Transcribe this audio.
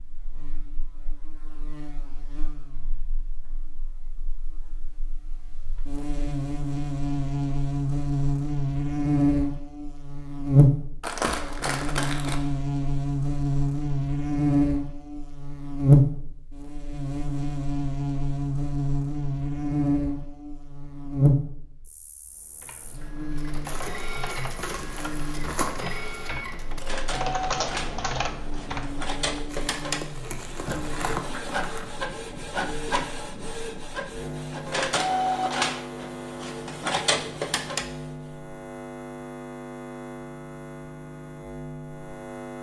(no speech)